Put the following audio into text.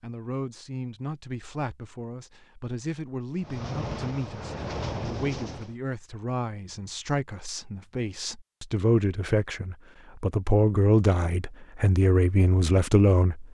and the road seemed not to be flat before us, but as if it were leaping up to meet us, and waited for the earth to rise and strike us in the face. Devoted affection, but the poor girl died, and the Arabian was left alone.